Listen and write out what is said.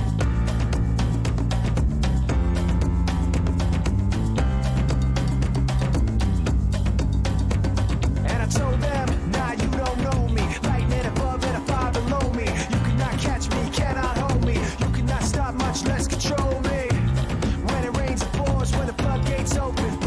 (no speech)